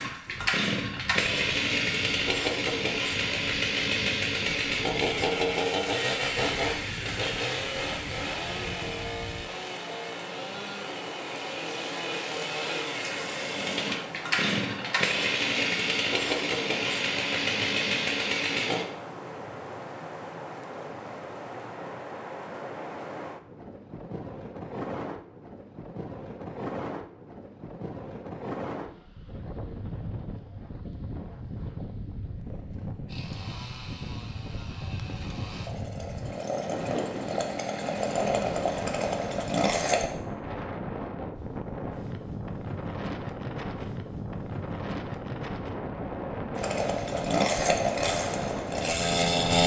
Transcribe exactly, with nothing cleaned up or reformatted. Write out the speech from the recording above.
(no speech)